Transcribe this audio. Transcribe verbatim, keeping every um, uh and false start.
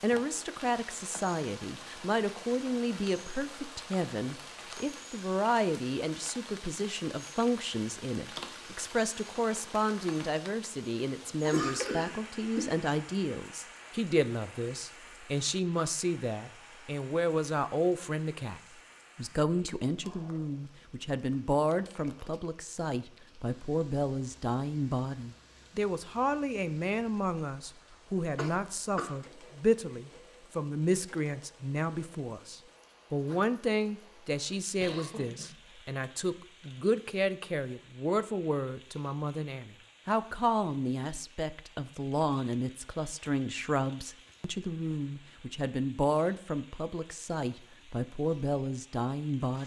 An aristocratic society might accordingly be a perfect heaven if the variety and superposition of functions in it expressed a corresponding diversity in its members' faculties and ideals. He did love this, and she must see that. And where was our old friend the cat? He was going to enter the room, which had been barred from public sight by poor Bella's dying body. There was hardly a man among us who had not suffered bitterly from the miscreants now before us. But one thing that she said was this, and I took good care to carry it word for word to my mother and Annie. How calm the aspect of the lawn and its clustering shrubs. Enter the room, which had been barred from public sight by poor Bella's dying body.